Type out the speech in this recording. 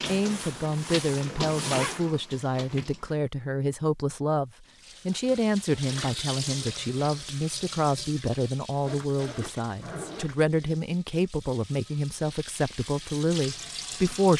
Ames had gone thither impelled by a foolish desire to declare to her his hopeless love, and she had answered him by telling him that she loved Mr. Crosbie better than all the world besides, which had rendered him incapable of making himself acceptable to Lily before